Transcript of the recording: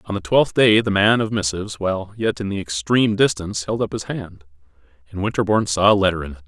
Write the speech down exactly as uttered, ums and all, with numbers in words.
On the twelfth day the man of missives, while yet in the extreme distance, held up his hand, and Winterbourne saw a letter in it.